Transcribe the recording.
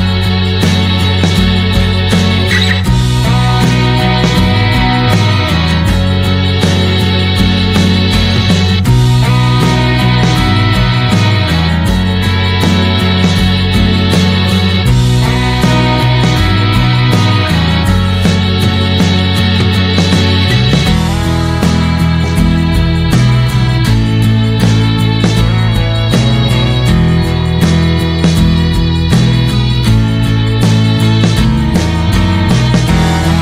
(no speech)